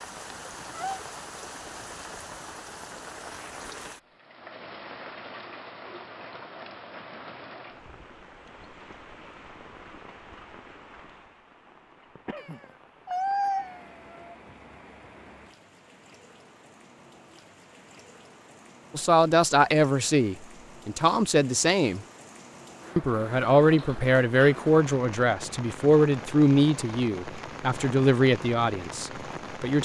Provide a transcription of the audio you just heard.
Sawdust I ever see, and Tom said the same. The Emperor had already prepared a very cordial address to be forwarded through me to you after delivery at the audience, but your